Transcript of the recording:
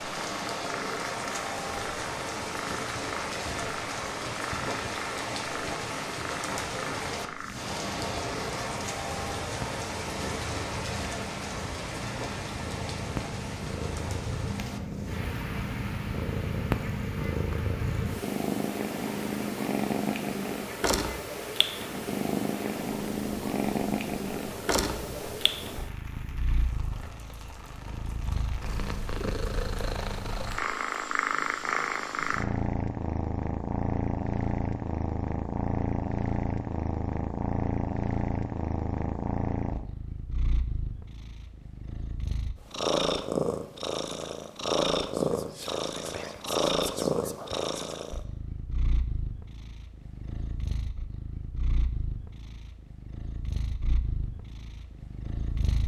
(no speech)